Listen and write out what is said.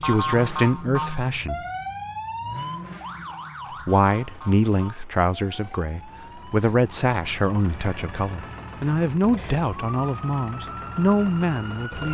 She was dressed in Earth fashion. Wide, knee-length trousers of gray, with a red sash her only touch of color. And I have no doubt on all of Mars, no man will please